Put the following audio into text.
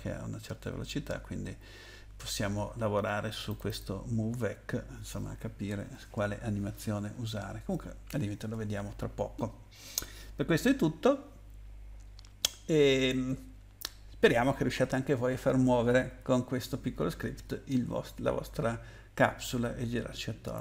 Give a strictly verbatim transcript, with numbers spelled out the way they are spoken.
che ha una certa velocità, quindi possiamo lavorare su questo MoveVec, insomma, capire quale animazione usare. Comunque al limite lo vediamo tra poco. Per questo è tutto e speriamo che riusciate anche voi a far muovere con questo piccolo script il vostro, la vostra capsula e girarci attorno.